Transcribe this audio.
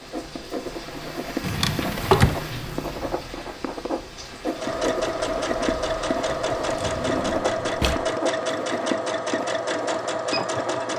(no speech)